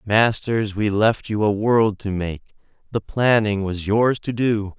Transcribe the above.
Masters, we left you a world to make. The planning was yours to do.